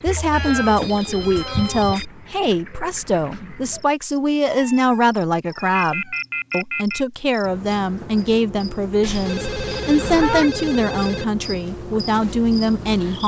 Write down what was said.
This happens about once a week until, hey, presto, the spikesawea is now rather like a crab, and took care of them and gave them provisions and sent them to their own country without doing them any harm.